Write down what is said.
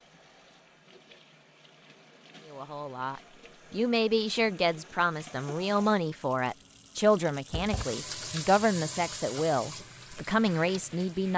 A whole lot. You may be sure Geddes promised them real money for it. Children mechanically, govern the sex at will. The coming race need be